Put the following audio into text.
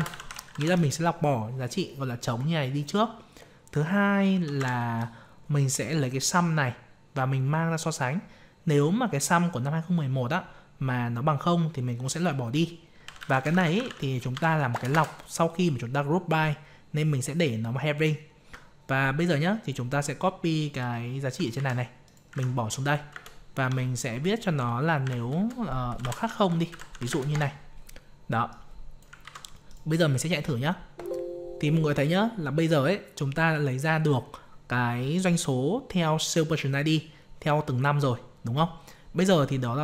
nghĩa là mình sẽ lọc bỏ giá trị gọi là trống như này đi trước. Thứ hai là mình sẽ lấy cái sum này và mình mang ra so sánh. Nếu mà cái sum của năm 2011 á mà nó bằng 0 thì mình cũng sẽ loại bỏ đi. Và cái này ý, thì chúng ta làm cái lọc sau khi mà chúng ta group by, nên mình sẽ để nó having. Và bây giờ nhá, thì chúng ta sẽ copy cái giá trị ở trên này mình bỏ xuống đây. Và mình sẽ viết cho nó là nếu nó khác 0 đi, ví dụ như này. Đó. Bây giờ mình sẽ chạy thử nhá. Thì mọi người thấy nhá, là bây giờ ấy chúng ta đã lấy ra được cái doanh số theo sales person ID theo từng năm rồi, đúng không? Bây giờ thì đó là